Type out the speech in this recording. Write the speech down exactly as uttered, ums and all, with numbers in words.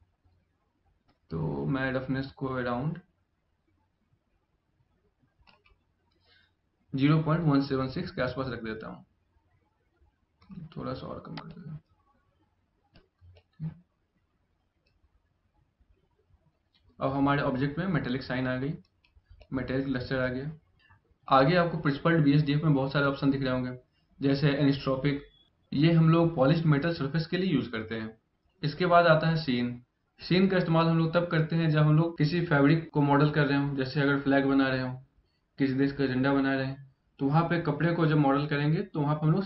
तो मैं रफनेस को around zero point one seven six के आसपास रख देता हूँ, थोड़ा सा और कम कर देता हूँ। अब हमारे ऑब्जेक्ट में मेटेलिक साइन आ गई, मेटेलिक लस्टर आ गया। आगे आपको प्रिंसिपल्ड बीएसडीएफ में बहुत सारे ऑप्शन दिख रहे होंगे, जैसे एनिस्ट्रोपिक, ये हम लोग पॉलिश्ड मेटल सरफेस के लिए यूज करते हैं। इसके बाद आता है सीन। सीन का इस्तेमाल हम लोग तब करते हैं जब हम लोग किसी फैब्रिक को मॉडल कर रहे हो, जैसे अगर फ्लैग बना रहे हो, किसी देश का झंडा बना रहे हैं, तो वहाँ पे कपड़े को जब मॉडल करेंगे तो वहाँ पे हम लोग